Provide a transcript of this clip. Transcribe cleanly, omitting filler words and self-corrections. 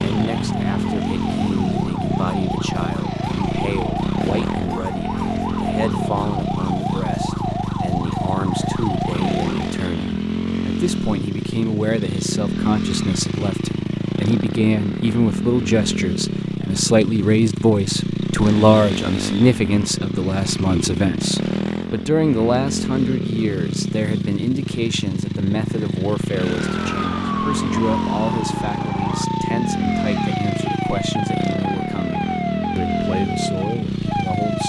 And next after it came the naked body of a child, pale, white and ruddy, the head fallen upon the breast, and the arms too dangling and turning. At this point he became aware that his self-consciousness had left him, and he began, even with little gestures and a slightly raised voice, to enlarge on the significance of the last month's events. But during the last 100 years, there had been indications that the method of warfare was to change. Percy drew up all his faculties, tense and tight to answer the questions that he knew were coming. Did he play the sword?